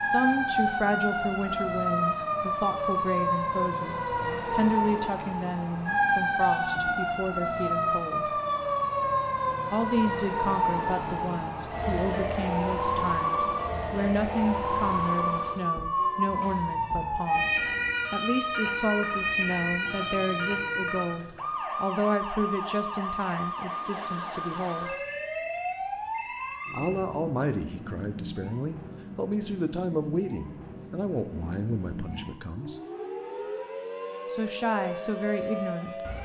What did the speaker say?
Some too fragile for winter winds, the thoughtful grave encloses, tenderly tucking them in from frost before their feet are cold. All these did conquer but the ones who overcame most times, where nothing commoner than snow, no ornament but palms. At least it solaces to know that there exists a gold, although I prove it just in time, its distance to behold. Allah Almighty, he cried despairingly, help me through the time of waiting, and I won't whine when my punishment comes. So shy, so very ignorant,